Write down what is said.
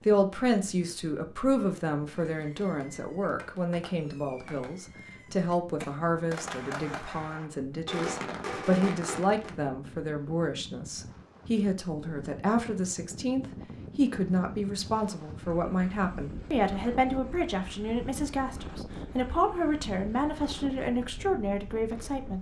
The old prince used to approve of them for their endurance at work when they came to Bald Hills to help with the harvest or to dig ponds and ditches, but he disliked them for their boorishness. He had told her that after the 16th, he could not be responsible for what might happen. Henrietta had been to a bridge afternoon at Mrs. Gaster's, and upon her return manifested an extraordinary degree of excitement.